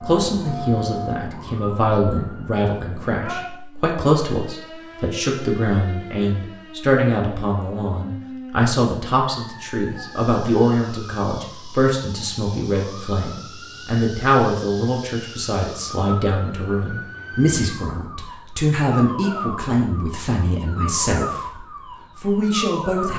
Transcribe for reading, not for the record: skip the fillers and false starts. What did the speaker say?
Close on the heels of that came a violent, rattling crash, quite close to us, that shook the ground, and, starting out upon the lawn, I saw the tops of the trees about the Oriental College burst into smoky red flame, and the tower of the little church beside it slide down into ruin. Mrs. Grant, to have an equal claim with Fanny and myself, for we shall both